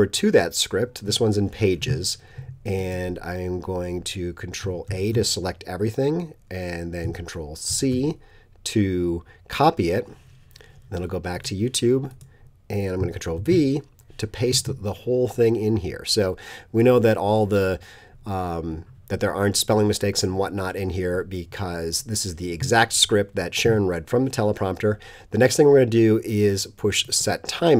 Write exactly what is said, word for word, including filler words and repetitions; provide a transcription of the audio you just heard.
To that script, this one's in Pages, and I'm going to Control A to select everything, and then Control C to copy it. Then I'll go back to YouTube, and I'm going to Control V to paste the whole thing in here. So we know that all the um, that there aren't spelling mistakes and whatnot in here because this is the exact script that Sharon read from the teleprompter. The next thing we're going to do is push Set Time.